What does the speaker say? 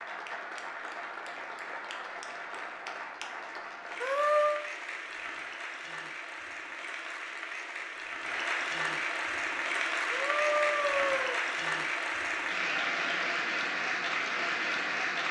(no speech)